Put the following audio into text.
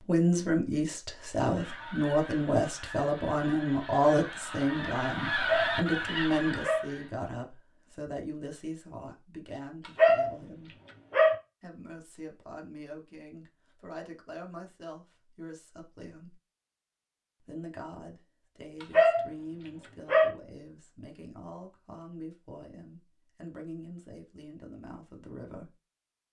Winds from east, south, north, and west fell upon him all at the same time, and a tremendous sea got up, so that Ulysses' heart began to fail him. Have mercy upon me, O king, for I declare myself your suppliant. Then the god stayed his stream and stilled the waves, making all calm before him, and bringing him safely into the mouth of the river.